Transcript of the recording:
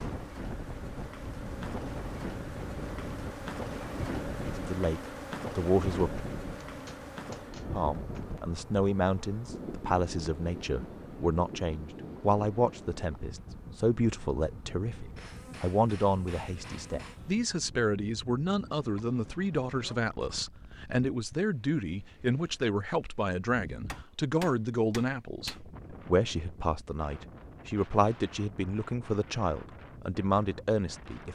The lake, the waters were calm, and the snowy mountains, the palaces of nature, were not changed. While I watched the tempest, so beautiful yet terrific, I wandered on with a hasty step. These Hesperides were none other than the 3 daughters of Atlas, and it was their duty, in which they were helped by a dragon, to guard the golden apples. Where she had passed the night, she replied that she had been looking for the child, and demanded earnestly if